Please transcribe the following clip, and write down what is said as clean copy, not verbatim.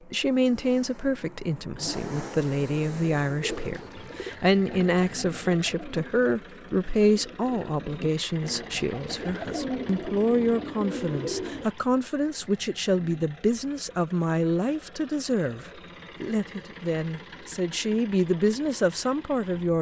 She maintains a perfect intimacy with the lady of the Irish peer, and in acts of friendship to her repays all obligations she owes her husband. Implore your confidence, a confidence which it shall be the business of my life to deserve. Let it then, said she, be the business of some part of your